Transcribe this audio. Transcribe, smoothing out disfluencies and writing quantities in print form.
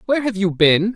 Where have you been?